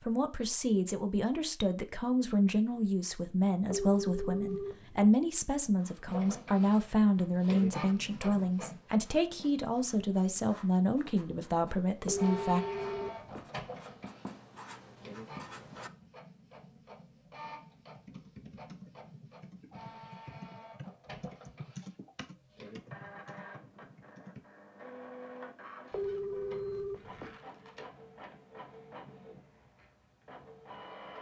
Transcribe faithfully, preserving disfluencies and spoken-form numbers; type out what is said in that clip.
From what precedes, it will be understood that combs were in general use with men as well as with women, and many specimens of combs are now found in the remains of ancient dwellings. And take heed also to thyself in thine own kingdom if thou permit this new fact.